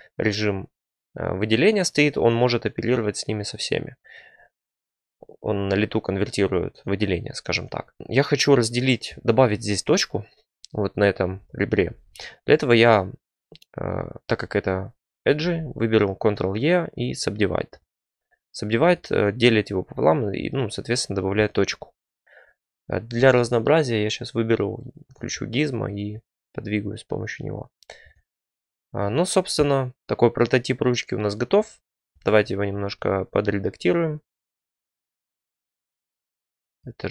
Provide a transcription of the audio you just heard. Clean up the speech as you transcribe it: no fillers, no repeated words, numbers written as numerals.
режим выделения стоит, он может оперировать с ними со всеми. Он на лету конвертирует выделение, скажем так. Я хочу разделить, добавить здесь точку, вот на этом ребре. Для этого я, так как это Edge, выберу Ctrl-E и Subdivide. Subdivide делит его пополам и, соответственно, добавляет точку. Для разнообразия я сейчас включу Gizmo и подвигаю с помощью него. Собственно, такой прототип ручки у нас готов. Давайте его немножко подредактируем. Это